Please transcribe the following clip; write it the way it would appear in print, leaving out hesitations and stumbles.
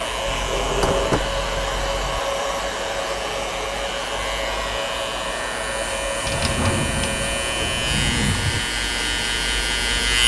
(no speech)